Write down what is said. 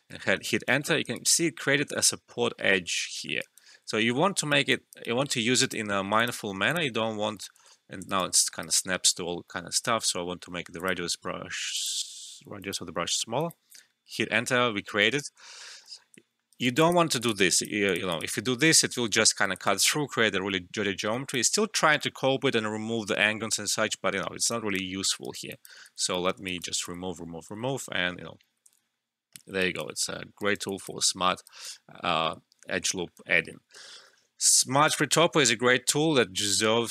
and hit enter, you can see it created a support edge here. So you want to make it, you want to use it in a mindful manner. You don't want, and now it's kind of snaps to all kind of stuff. So I want to make the radius of the brush smaller. Hit enter, we create it. You don't want to do this. You know, if you do this, it will just kind of cut through, create a really dirty geometry. It's still trying to cope with and remove the angles and such, but you know, it's not really useful here. So let me just remove, and you know, there you go. It's a great tool for smart edge loop adding. Smart Free Topo is a great tool that deserves